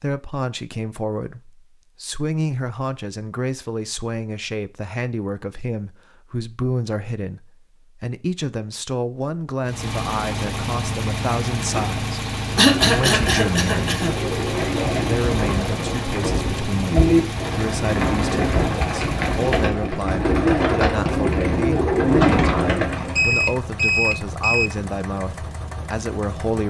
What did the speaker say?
Thereupon she came forward, swinging her haunches and gracefully swaying a shape the handiwork of him whose boons are hidden, and each of them stole one glance into eyes that cost them 1,000 sighs. And when she drew near, there remained but 2 paces between them. He recited these 2 couplets. Old man replied, "Did I not forbid thee? In the meantime, when the oath of divorce was always in thy mouth, as it were holy